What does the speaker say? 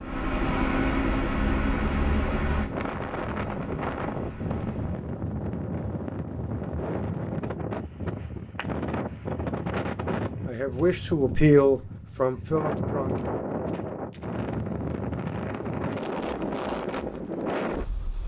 I have wished to appeal from Philip Drunk.